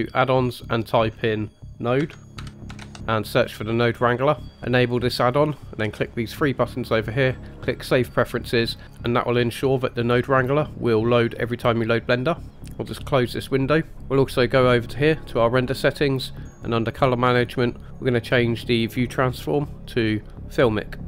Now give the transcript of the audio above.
add-ons and type in Node and search for the Node Wrangler. Enable this add-on and then click these 3 buttons over here, click Save Preferences, and that will ensure that the Node Wrangler will load every time you load Blender. We'll just close this window. We'll also go over to here to our render settings, and under color management we're going to change the view transform to Filmic.